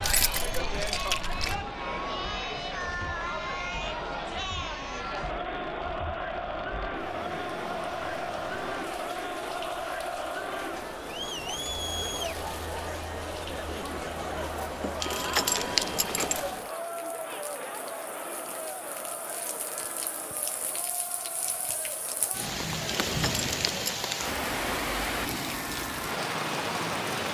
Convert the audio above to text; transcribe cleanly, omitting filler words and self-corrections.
(no speech)